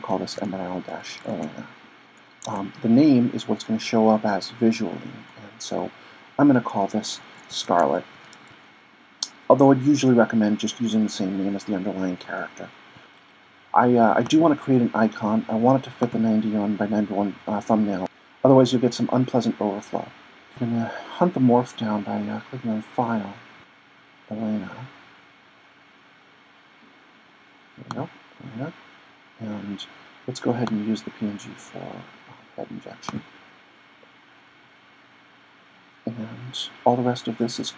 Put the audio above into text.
call this ML-OR. The name is what's going to show up as visually, and so I'm going to call this Scarlet, although I'd usually recommend just using the same name as the underlying character. I do want to create an icon. I want it to fit the 91 by 91 thumbnail, otherwise you'll get some unpleasant overflow. I'm going to hunt the morph down by clicking on File, Elena. There we go, Elena. And let's go ahead and use the PNG for head injection. And all the rest of this is